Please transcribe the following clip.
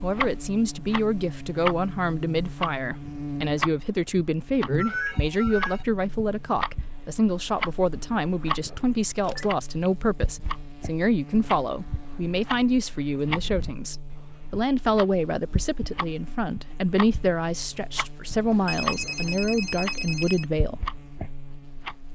However, it seems to be your gift to go unharmed amid fire, and as you have hitherto been favored, Major, you have left your rifle at a cock. A single shot before the time would be just 20 scalps lost to no purpose. Singer, you can follow. We may find use for you in the shoutings." The land fell away rather precipitately in front, and beneath their eyes stretched for several miles a narrow, dark, and wooded vale.